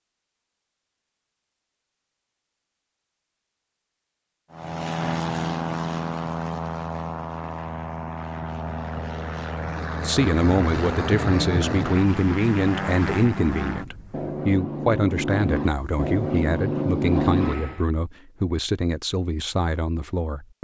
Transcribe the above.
See in a moment what the difference is between convenient and inconvenient. You quite understand it now, don't you?" he added, looking kindly at Bruno, who was sitting at Sylvie's side on the floor.